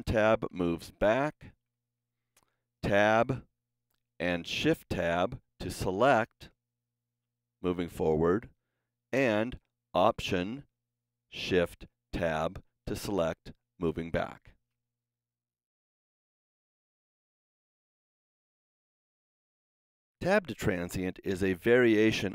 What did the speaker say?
tab moves back, tab and shift tab to select, moving forward, and option shift tab to select, moving back. Tab to transient is a variation